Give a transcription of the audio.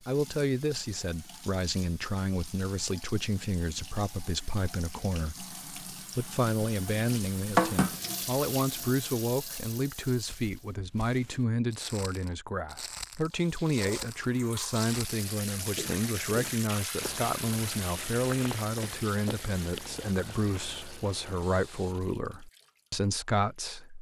"I will tell you this," he said, rising and trying with nervously twitching fingers to prop up his pipe in a corner, but finally abandoning the attempt. All at once Bruce awoke and leaped to his feet with his mighty two-handed sword in his grasp. 1328, a treaty was signed with England in which the English recognized that Scotland was now fairly entitled to her independence and that Bruce was her rightful ruler. And Scots,